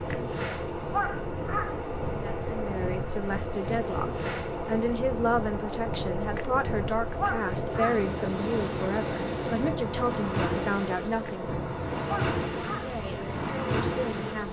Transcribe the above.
Had been married Sir Leicester Dedlock, and in his love and protection had thought her dark past buried from view forever. But Mr. Tulkinghorn found out nothing. One day a strange thing happened.